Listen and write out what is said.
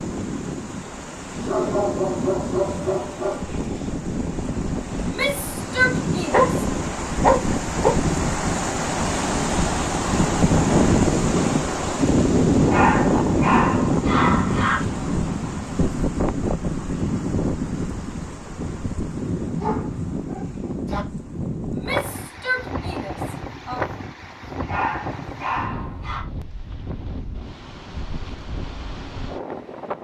Mr. Penis!